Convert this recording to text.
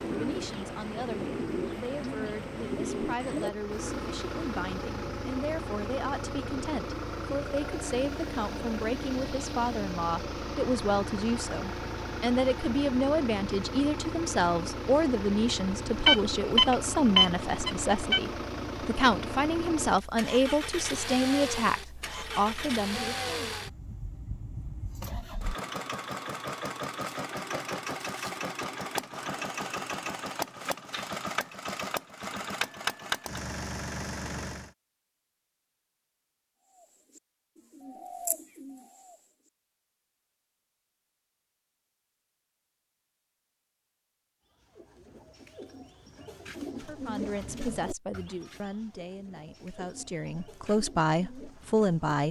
The Venetians, on the other hand, they averred that this private letter was sufficiently binding, and therefore they ought to be content, for if they could save the Count from breaking with his father-in-law, it was well to do so, and that it could be of no advantage either to themselves or the Venetians to publish it without some manifest necessity. The Count, finding himself unable to sustain the attack, offered them to return. Preponderance possessed by the Duke run day and night without steering, close by, full and by,